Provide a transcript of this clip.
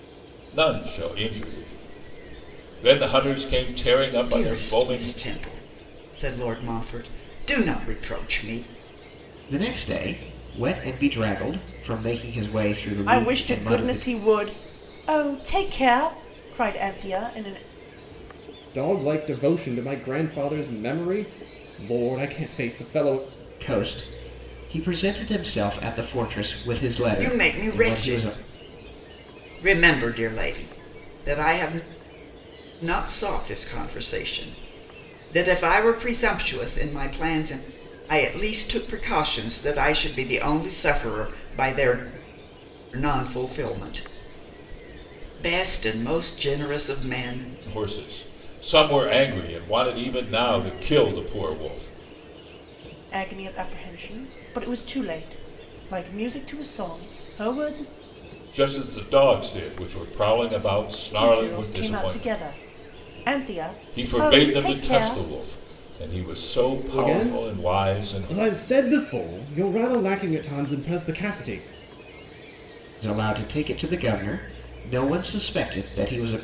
None shall injure thee. Then the hunters came tearing up on their foaming... Miss Temple, said Lord Montfort, do not reproach me. The next day, wet and bedraggled from making his way through the... I wish to goodness he would. Oh, take care, cried Anthea in an... dog-like devotion to my grandfather's memory? Lord, I can't face the fellow... Toast. He presented himself at the fortress with his letter. You make me wretched. Remember, dear lady, that I have not sought this conversation. That if I were presumptuous in my plans, I at least took precautions that I should be the only sufferer by their non-fulfillment. Best and most generous of men. Horses. Some were angry and wanted even now to kill the poor wolf. Agony of apprehension, but it was too late. Like music to a song, her words... just as the dogs did, which were prowling about, snarling with disappointment. Came out together. Anthea... he forbade them to touch the wolf, and he was so powerful and wise and... As I've said before, you're rather lacking at times in perspicacity. He was allowed to take it to the governor. No one suspected that he was a